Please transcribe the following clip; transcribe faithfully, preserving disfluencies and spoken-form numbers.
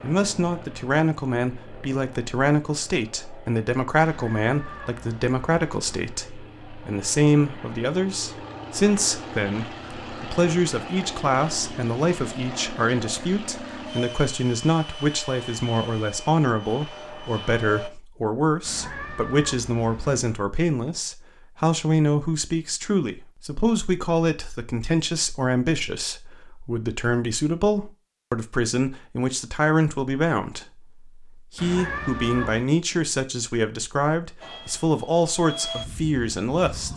Must not the tyrannical man be like the tyrannical state, and the democratical man like the democratical state, and the same of the others? Since, then, the pleasures of each class and the life of each are in dispute, and the question is not which life is more or less honorable, or better or worse, but which is the more pleasant or painless, how shall we know who speaks truly? Suppose we call it the contentious or ambitious. Would the term be suitable? Sort of prison in which the tyrant will be bound. He who, being by nature such as we have described, is full of all sorts of fears and lusts,